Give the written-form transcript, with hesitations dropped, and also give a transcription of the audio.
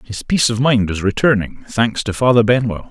His peace of mind was returning, thanks to Father Benwell.